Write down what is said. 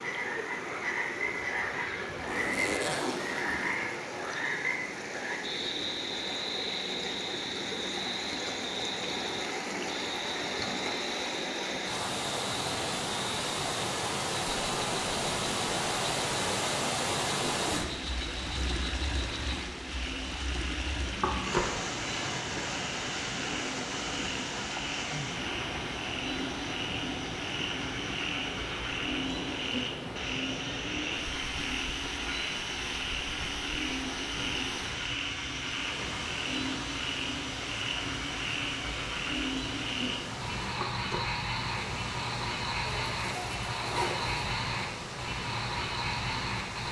(no speech)